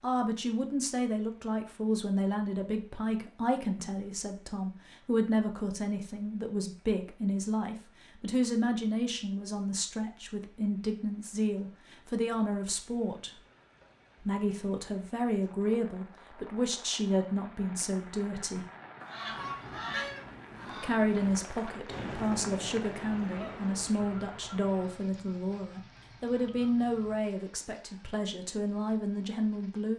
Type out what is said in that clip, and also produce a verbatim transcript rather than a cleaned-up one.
"Ah, but you wouldn't say they looked like fools when they landed a big pike, I can tell you," said Tom, who had never caught anything that was big in his life, but whose imagination was on the stretch with indignant zeal for the honour of sport. Maggie thought her very agreeable, but wished she had not been so dirty. Carried in his pocket a parcel of sugar candy and a small Dutch doll for little Laura, there would have been no ray of expected pleasure to enliven the general gloom.